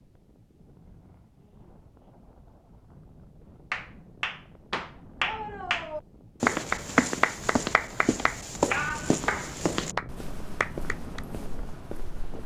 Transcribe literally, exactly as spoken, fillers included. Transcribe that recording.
(no speech)